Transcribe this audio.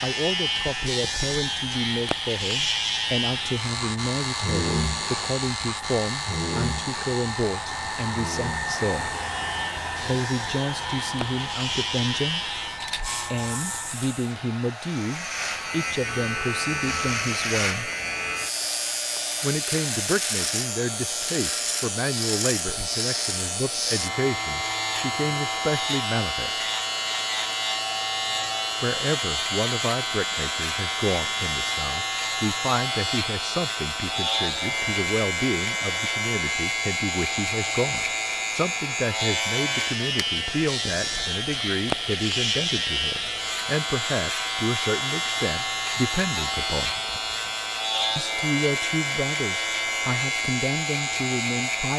All the proper parent to be made for her, and after having married her according to form, I took her on board, and we set sail. I rejoiced to see him out of danger, and bidding him adieu, each of them proceeded on his way. When it came to brickmaking, their distaste for manual labor in connection with book education became especially manifest. Wherever one of our brickmakers has gone in the South, we find that he has something to contribute to the well-being of the community into which he has gone. Something that has made the community feel that, in a degree, it is indebted to him, and perhaps, to a certain extent, dependent upon him. As to your two brothers, I have condemned them to remain